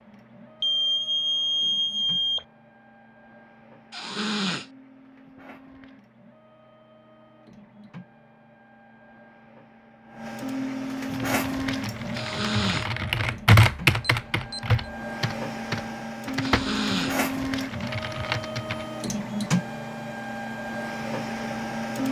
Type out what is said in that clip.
(no speech)